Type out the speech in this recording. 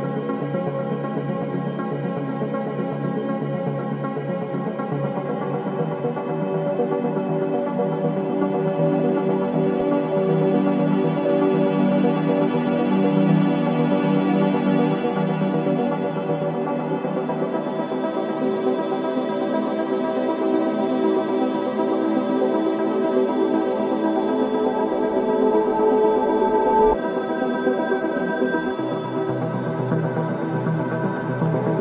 (no speech)